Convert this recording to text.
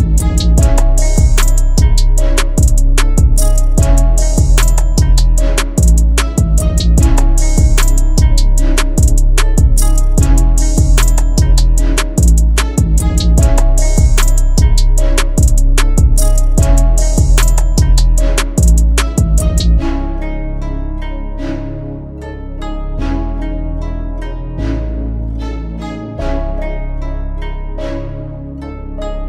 (no speech)